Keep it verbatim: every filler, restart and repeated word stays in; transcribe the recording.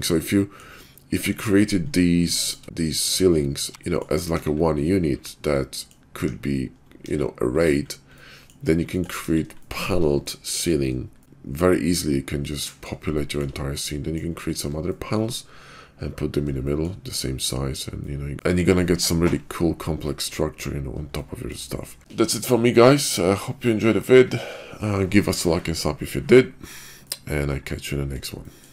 So if you if you created these these ceilings, you know, as like a one unit that could be, you know, arrayed, then you can create paneled ceiling very easily. You can just populate your entire scene. Then you can create some other panels and put them in the middle, the same size, and you know, and you're gonna get some really cool complex structure, you know, on top of your stuff. That's it for me, guys. I uh, hope you enjoyed the vid. Uh, give us a like and sub if you did, and I catch you in the next one.